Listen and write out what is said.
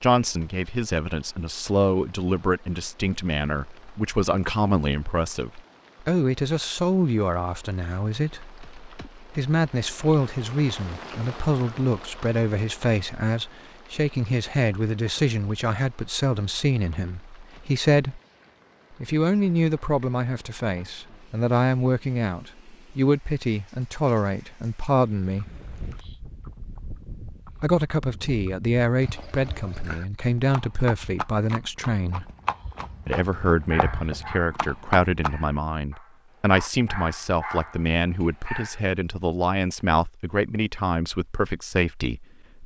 Johnson gave his evidence in a slow, deliberate, and distinct manner, which was uncommonly impressive. "Oh, it is a soul you are after now, is it?" His madness foiled his reason, and a puzzled look spread over his face as, shaking his head with a decision which I had but seldom seen in him, he said, "If you only knew the problem I have to face, and that I am working out, you would pity and tolerate and pardon me." I got a cup of tea at the Aerated Bread Company and came down to Purfleet by the next train. I'd ever heard made upon his character crowded into my mind, and I seemed to myself like the man who had put his head into the lion's mouth a great many times with perfect safety,